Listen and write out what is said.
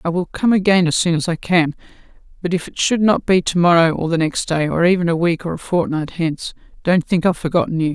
I will come again as soon as I can, but if it should not be tomorrow or the next day, or even a week or a fortnight hence, don't think I've forgotten you.